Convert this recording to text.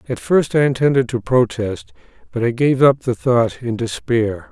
At first I intended to protest, but I gave up the thought in despair.